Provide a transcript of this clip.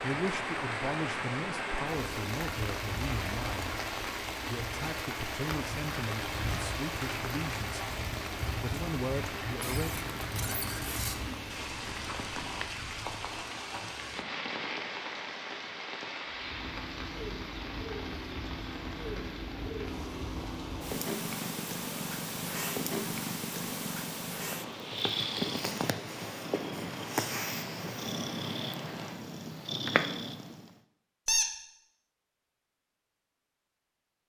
I wish to abolish the most powerful motor of the human mind, to attack the paternal sentiment and sweetish illusions. With one word, you are ready.